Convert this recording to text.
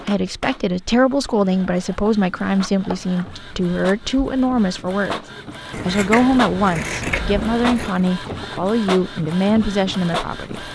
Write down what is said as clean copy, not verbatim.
I had expected a terrible scolding, but I suppose my crime simply seemed to her too enormous for words. I shall go home at once, get Mother and Connie, follow you, and demand possession of my property.